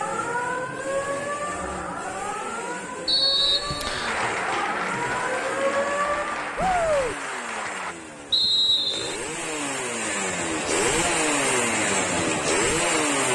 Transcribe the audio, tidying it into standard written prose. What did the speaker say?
(no speech)